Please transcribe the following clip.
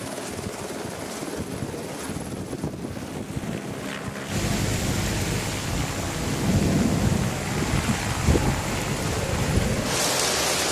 (no speech)